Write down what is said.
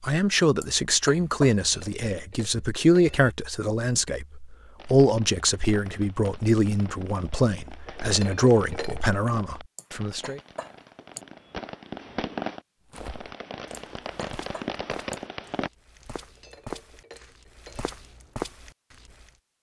I am sure that this extreme clearness of the air gives a peculiar character to the landscape, all objects appearing to be brought nearly in from one plane, as in a drawing or panorama from the street.